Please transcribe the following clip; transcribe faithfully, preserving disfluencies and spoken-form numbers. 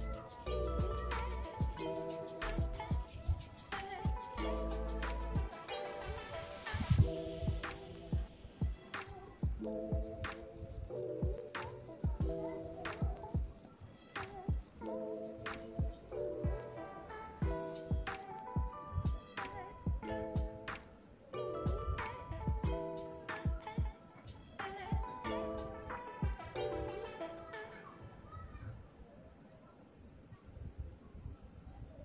(no speech)